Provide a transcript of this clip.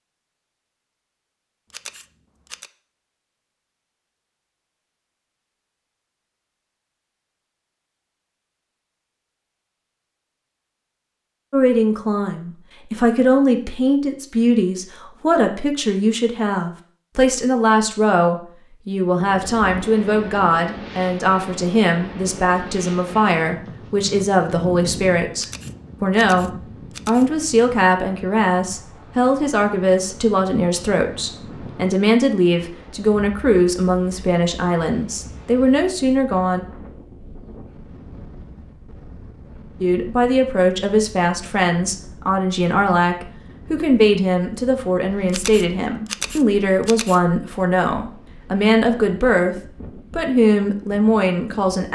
Exhilarating climb. If I could only paint its beauties, what a picture you should have. Placed in the last row, you will have time to invoke God and offer to Him this baptism of fire, which is of the Holy Spirit. Porneau, armed with steel cap and cuirass, held his arquebus to Laudonniere's throat, and demanded leave to go on a cruise among the Spanish islands. They were no sooner gone by the approach of his fast friends, Ottigny and Arlac, who conveyed him to the fort and reinstated him. The leader was one Fourneau, a man of good birth, but whom Le Moyne calls an